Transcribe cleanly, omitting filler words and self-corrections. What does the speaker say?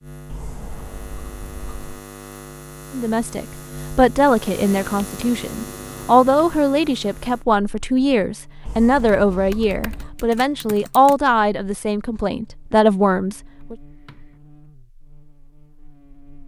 Domestic, but delicate in their constitution, although her ladyship kept one for 2 years, another over a year, but eventually all died of the same complaint, that of worms,